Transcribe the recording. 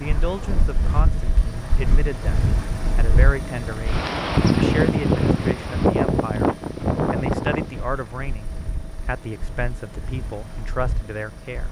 The indulgence of Constantine admitted them, at a very tender age, to share the administration of the empire, and they studied the art of reigning at the expense of the people entrusted to their care.